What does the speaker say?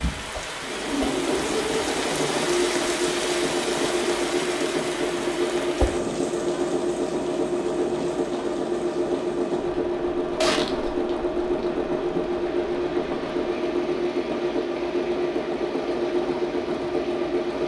(no speech)